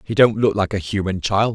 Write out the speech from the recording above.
He don't look like a human child.